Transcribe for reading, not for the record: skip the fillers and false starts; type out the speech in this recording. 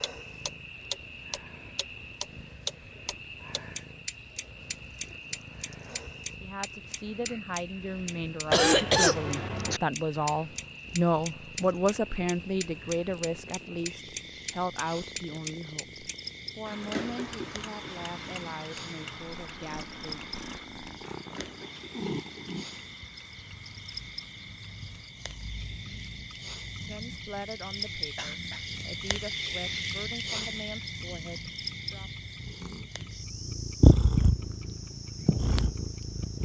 She had succeeded in hiding the remainder of the jewelry. That was all. No, what was apparently the greater risk at least held out the only hope. For a moment he had left a light in a sort of ghastly then splattered on the paper. A bead of sweat spurting from the man's forehead dropped